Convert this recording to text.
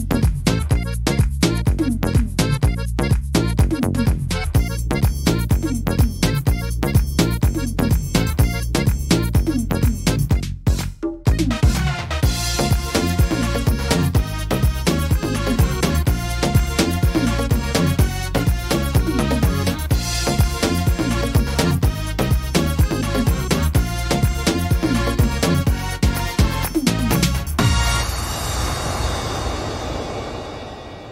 (no speech)